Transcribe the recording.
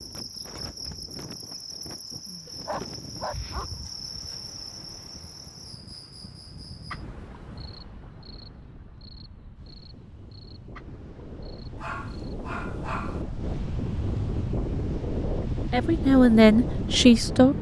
Every now and then, she stopped